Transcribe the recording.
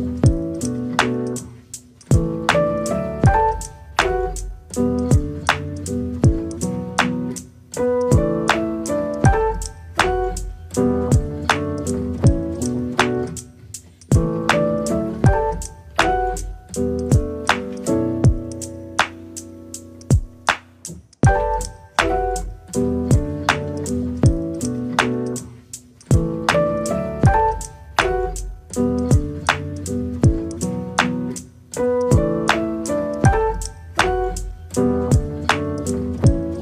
(no speech)